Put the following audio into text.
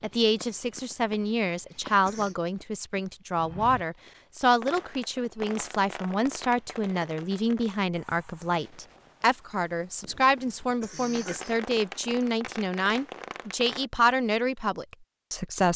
At the age of 6 or 7 years, a child, while going to a spring to draw water, saw a little creature with wings fly from one star to another, leaving behind an arc of light. F. Carter, subscribed and sworn before me this 3rd day of June, 1909. J. E. Potter, Notary Public. Success.